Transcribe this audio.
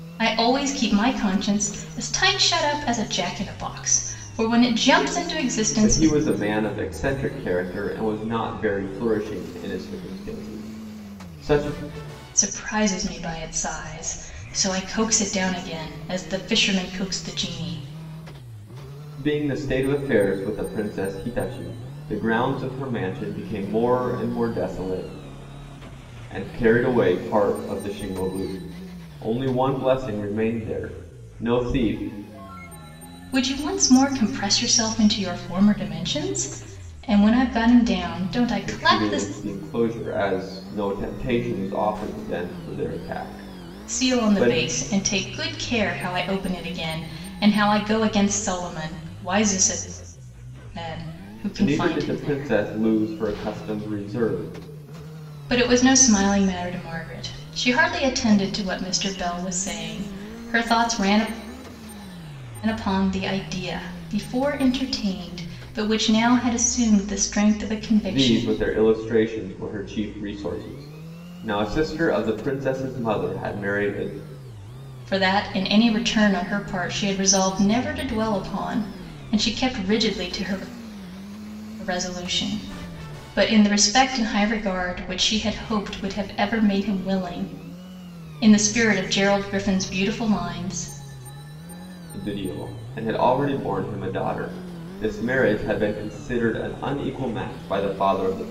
I always keep my conscience as tight shut up as a jack-in-a-box, for when it jumps into existence... But he was a man of eccentric character and was not very flourishing in his circumstances. Such a... surprises me by its size, so I coax it down again, as the fisherman coaxed the genie. Being the state of affairs with the Princess Hitachi, the grounds of her mansion became more and more desolate, and carried away part of the Shingo Blue. Only one blessing remained there. No thief. Would you once more compress yourself into your former dimensions? And when I've gotten down, don't I clap this... the enclosure, as no temptation is offered to them for their attack. Seal on the base, and take good care how I open it again, and how I go against Solomon, wisest man who can find it. Neither did the princess lose her accustomed reserve. But it was no smiling matter to Margaret. She hardly attended to what Mr. Bell was saying. Her thoughts ran upon the idea, before entertained, but which now had assumed the strength of a conviction. These, with their illustrations, were her chief resources. Now a sister of the princess's mother had married a... For that, in any return on her part, she had resolved never to dwell upon, and she kept rigidly to her resolution. But in the respect and high regard which she had hoped would have ever made him willing, in the spirit of Gerald Griffin's beautiful lines, and had already borne him a daughter. This marriage had been considered an unequal match by the father of the